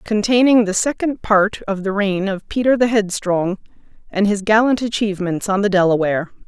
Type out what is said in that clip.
containing the second part of the reign of Peter the Headstrong and his gallant achievements on the Delaware.